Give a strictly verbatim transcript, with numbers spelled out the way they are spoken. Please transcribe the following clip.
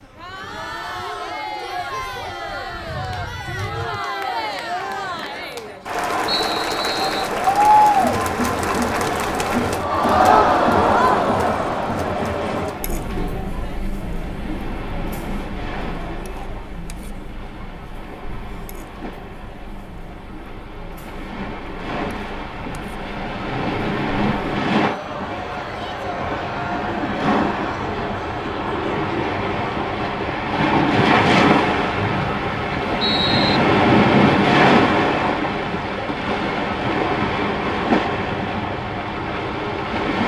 (no speech)